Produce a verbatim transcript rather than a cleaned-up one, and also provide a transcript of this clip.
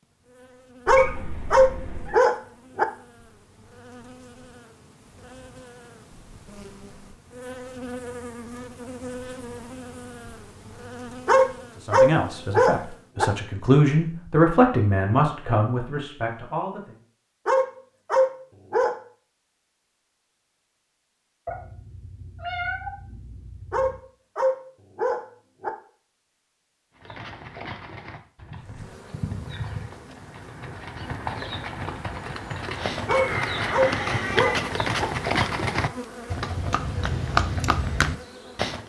Something else is a fact. To such a conclusion, the reflecting man must come with respect to all the things.